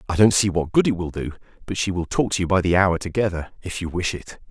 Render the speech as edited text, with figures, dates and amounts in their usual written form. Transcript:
I don't see what good it will do, but she will talk to you by the hour together, if you wish it.